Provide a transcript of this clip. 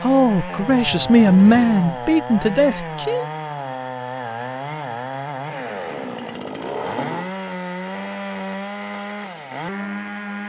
Oh, gracious me, a man beaten to death, killed.